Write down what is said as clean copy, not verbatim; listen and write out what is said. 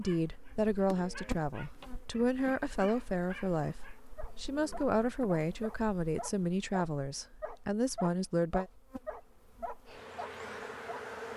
deed that a girl has to travel, to win her a fellow farer for life. She must go out of her way to accommodate so many travelers, and this one is lured by